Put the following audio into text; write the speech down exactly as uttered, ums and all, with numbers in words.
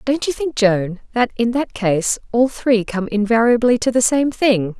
Don't you think, Joan, that in that case all three come invariably to the same thing?